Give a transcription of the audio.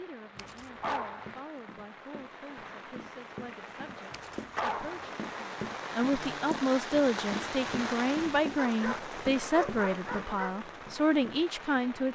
leader of the inner four, followed by whole hosts of his six-legged subjects, approached the pile, and with the utmost diligence, taking grain by grain, they separated the pile, sorting each kind to